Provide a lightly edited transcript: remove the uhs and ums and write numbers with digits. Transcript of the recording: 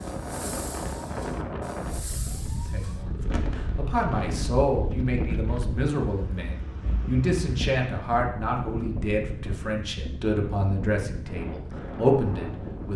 Upon my soul, you make me the most miserable of men. You disenchant a heart not wholly dead to friendship. Stood upon the dressing table, opened it,